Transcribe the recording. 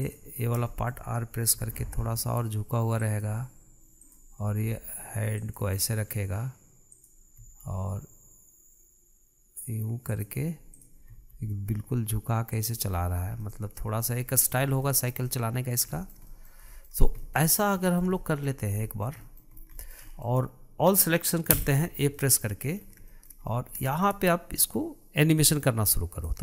ये वाला part R press करके थोड़ा सा और झुका हुआ रहेगा और ये हेड को ऐसे रखेगा और यूँ करके बिल्कुल झुका के ऐसे चला रहा है, मतलब थोड़ा सा एक स्टाइल होगा साइकिल चलाने का इसका। सो ऐसा अगर हम लोग कर लेते हैं एक बार और ऑल सिलेक्शन करते हैं A प्रेस करके और यहाँ पे आप इसको एनिमेशन करना शुरू करो।